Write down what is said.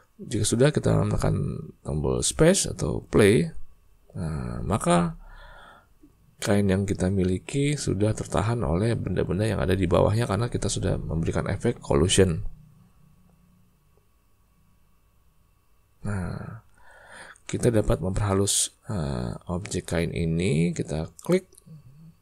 Jika sudah, kita menekan tombol space atau play. Nah, maka kain yang kita miliki sudah tertahan oleh benda-benda yang ada di bawahnya karena kita sudah memberikan efek collision. Nah, kita dapat memperhalus objek kain ini. Kita klik